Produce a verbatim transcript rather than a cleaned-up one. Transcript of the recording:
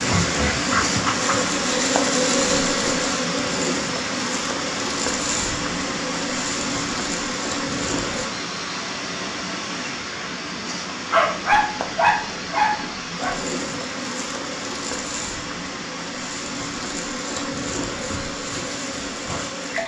(no speech)